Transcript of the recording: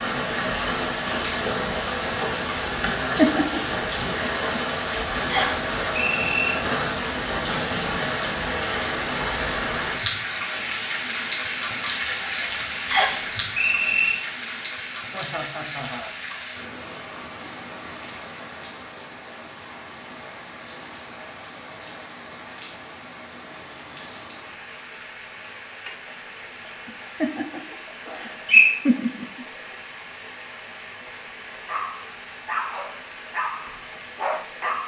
(no speech)